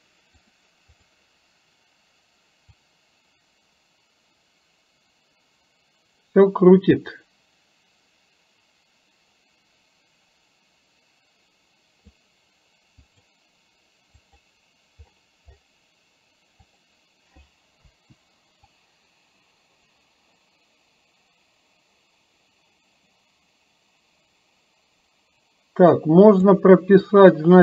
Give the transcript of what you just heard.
Все крутит. Так, можно прописать, значит,